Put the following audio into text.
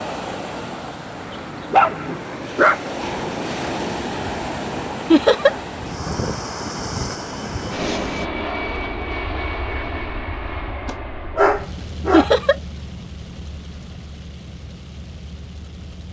(no speech)